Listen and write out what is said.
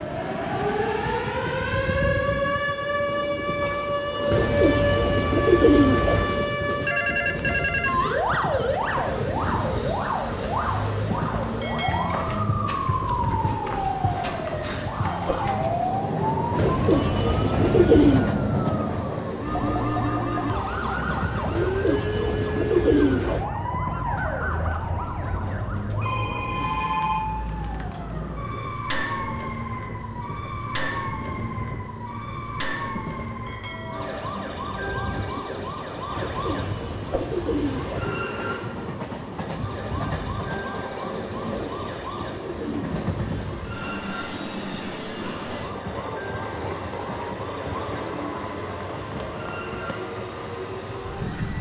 (no speech)